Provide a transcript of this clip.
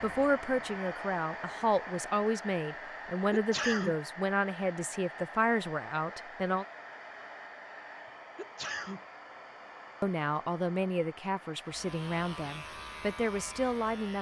Before approaching the corral, a halt was always made, and one of the Fingos went on ahead to see if the fires were out, and although many of the Kaffirs were sitting round them, but there was still light enough